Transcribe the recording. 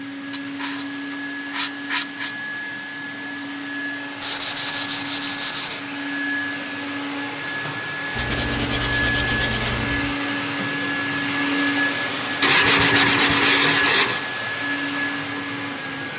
(no speech)